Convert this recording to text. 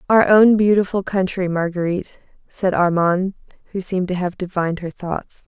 "Our own beautiful country, Marguerite," said Armand, who seemed to have divined her thoughts.